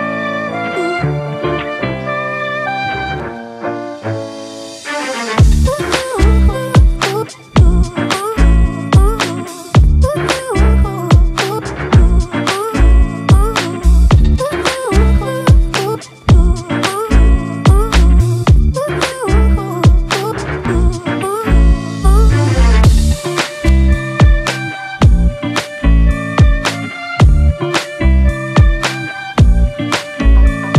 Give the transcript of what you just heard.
(no speech)